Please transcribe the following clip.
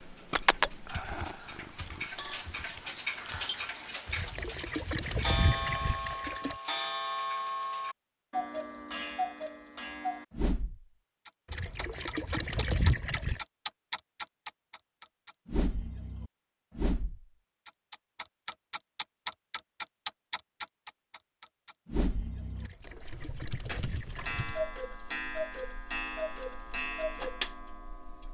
(no speech)